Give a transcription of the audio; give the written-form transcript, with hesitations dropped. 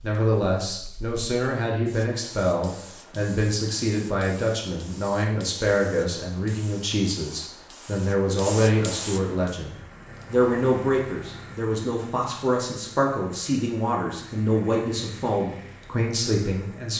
Nevertheless, no sooner had he been expelled, and been succeeded by a Dutchman gnawing asparagus and reeking of cheeses, than there was already a Stuart legend. There were no breakers, there was no phosphorescent sparkle of seething waters, and no whiteness of foam. Queen sleeping, and